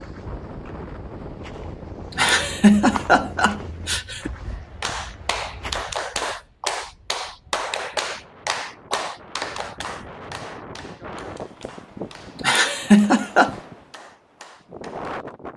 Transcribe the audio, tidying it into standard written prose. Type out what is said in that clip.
(no speech)